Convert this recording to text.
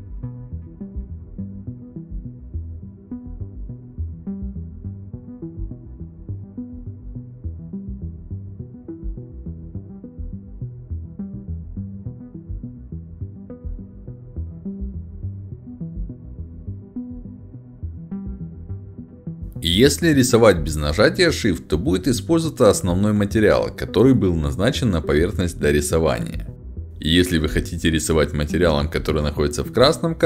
Если рисовать без нажатия Shift, то будет использоваться основной материал, который был назначен на поверхность для рисования. И если вы хотите рисовать материалом, который находится в красном